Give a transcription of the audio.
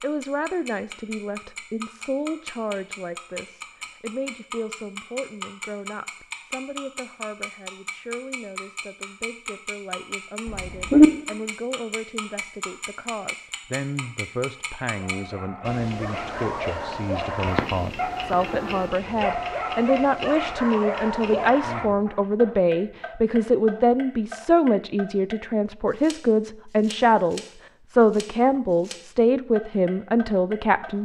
It was rather nice to be left in sole charge like this. It made you feel so important and grown up. Somebody at the harbor head would surely notice that the Big Dipper light was unlighted and would go over to investigate the cause. Then the first pangs of an unending torture seized upon his heart. South at Harbor Head, and did not wish to move until the ice formed over the bay, because it would then be so much easier to transport his goods and chattels. So the Campbells stayed with him until the captain